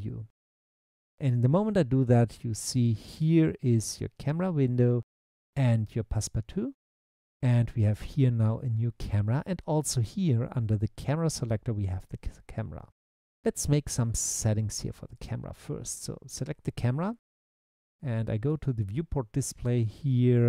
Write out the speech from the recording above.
you. And the moment I do that, you see here is your camera window and your Passepartout. And we have here now a new camera, and also here under the camera selector we have the camera. Let's make some settings here for the camera first. So select the camera, and I go to the viewport display here,